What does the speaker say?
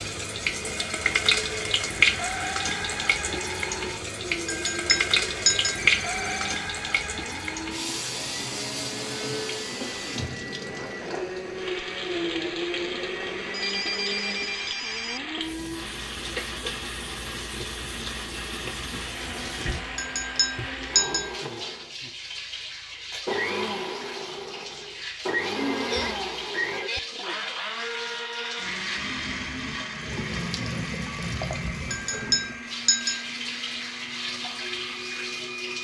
(no speech)